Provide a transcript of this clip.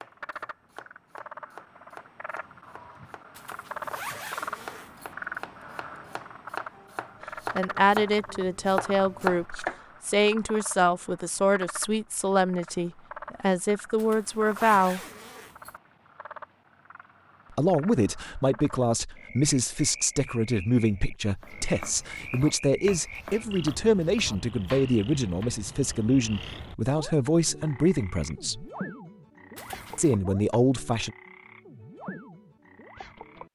and added it to the telltale group, saying to herself with a sort of sweet solemnity, as if the words were a vow. Along with it might be classed Mrs. Fisk's decorative moving picture, Tess, in which there is every determination to convey the original Mrs. Fisk illusion without her voice and breathing presence. It's in when the old-fashioned